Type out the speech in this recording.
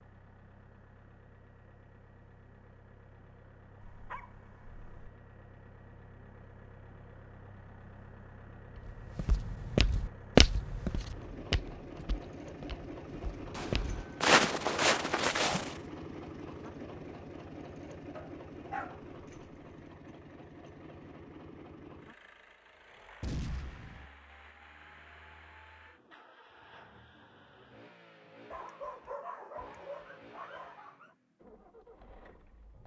(no speech)